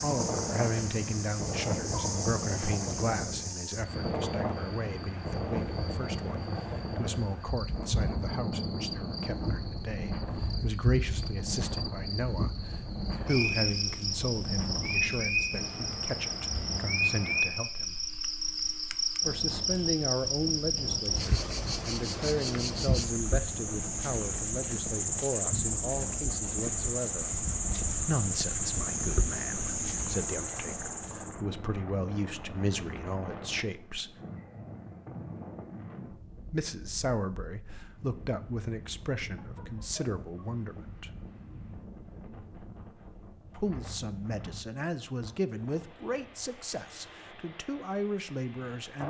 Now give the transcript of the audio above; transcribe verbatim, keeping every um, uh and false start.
Oliver, having taken down the shutters and broken a pane of glass in his effort to stagger away beneath the weight of the first one to a small court at the side of the house in which they were kept during the day, was graciously assisted by Noah, who, having consoled him with the assurance that he'd catch it, condescended to help him. For suspending our own legislatures and declaring themselves invested with power to legislate for us in all cases whatsoever. Nonsense, my good man, said the Undertaker, who was pretty well used to misery in all its shapes. Missus Sowerberry looked up with an expression of considerable wonderment. Wholesome medicine, as was given with great success to two Irish labourers and